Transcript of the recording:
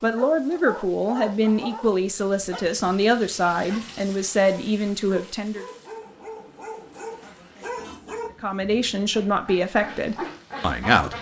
But Lord Liverpool had been equally solicitous on the other side, and was said even to have tendered accommodation should not be affected. Lying out